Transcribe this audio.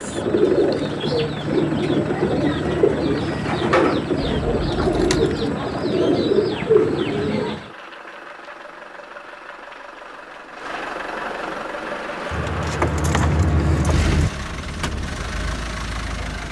(no speech)